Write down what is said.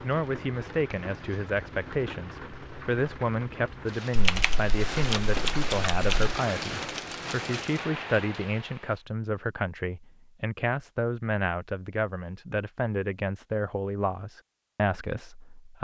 Nor was he mistaken as to his expectations, for this woman kept the dominion by the opinion that the people had of her piety, for she chiefly studied the ancient customs of her country, and cast those men out of the government that offended against their holy laws. Damascus,